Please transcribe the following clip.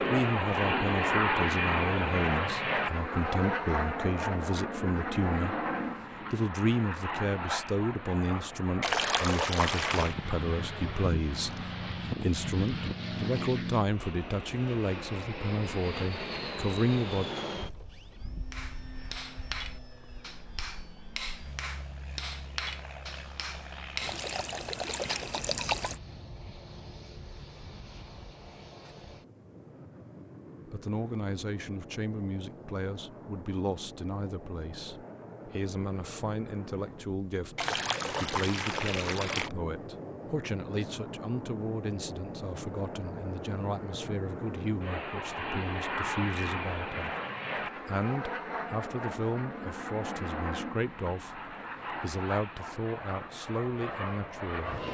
We who have our pianofortes in our own homes, are content with an occasional visit from the tuner, little dream of the care bestowed upon the instrument on which artist-like Paderewski plays. Instrument, the record time for detaching the legs of the pianoforte, covering the body. But an organization of chamber music players would be lost in either place. He is a man of fine intellectual gift. He plays the piano like a poet. Fortunately, such untoward incidents are forgotten in the general atmosphere of good humor which the pianist diffuses about him. And, after the film of Frost has been scraped off, is allowed to thaw out slowly and naturally.